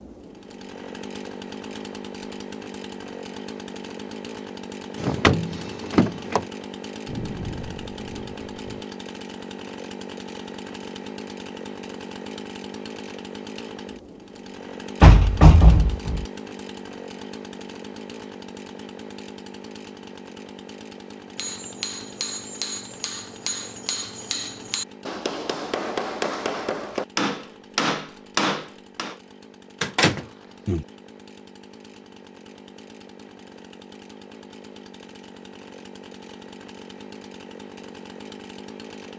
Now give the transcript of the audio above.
(no speech)